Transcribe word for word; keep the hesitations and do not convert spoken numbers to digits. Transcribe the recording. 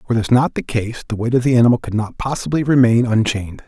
Where this is not the case, the weight of the animal could not possibly remain unchained.